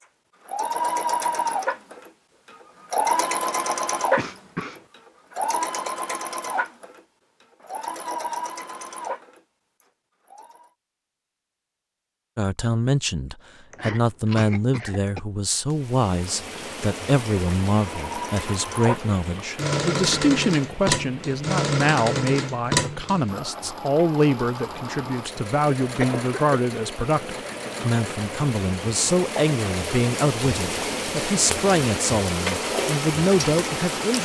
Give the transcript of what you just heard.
Our town mentioned, had not the man lived there who was so wise that everyone marveled at his great knowledge. The distinction in question is not now made by economists, all labor that contributes to value being regarded as productive. The man from Cumberland was so angry at being outwitted that he sprang at Solomon, and would no doubt have injured